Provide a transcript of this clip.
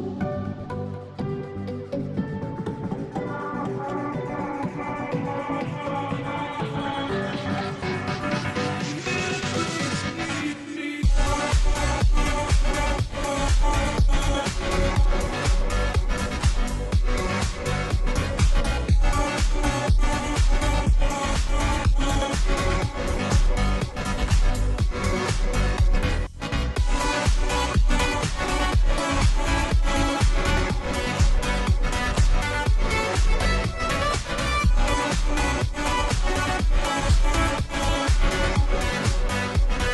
(no speech)